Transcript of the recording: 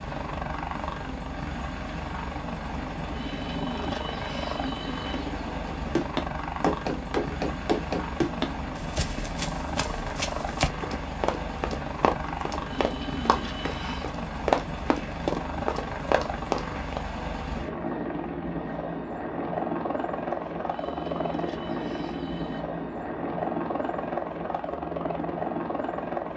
(no speech)